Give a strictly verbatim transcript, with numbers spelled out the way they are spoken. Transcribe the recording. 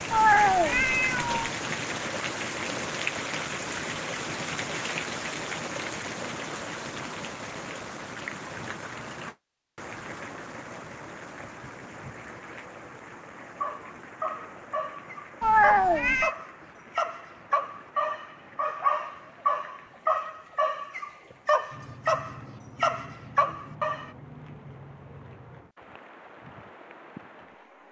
(no speech)